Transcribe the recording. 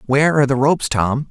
Where are the ropes, Tom?